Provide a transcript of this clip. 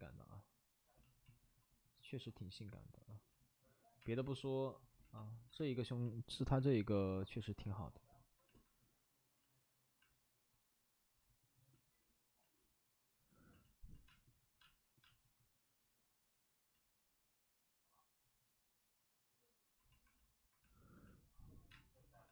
感的啊，确实挺性感的啊。别的不说啊，这一个是他这一个确实挺好的。